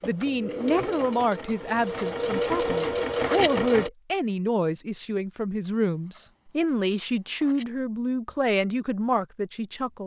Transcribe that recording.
The Dean never remarked his absence from chapel, or heard any noise issuing from his rooms. Inly she chewed her blue clay, and you could mark that she chuckled.